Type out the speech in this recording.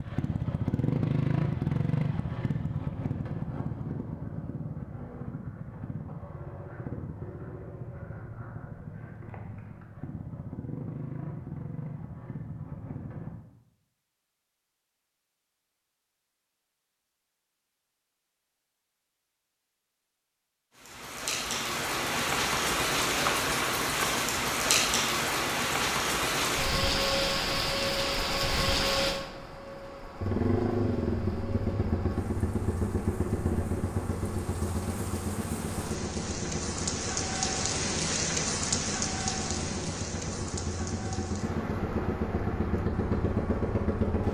(no speech)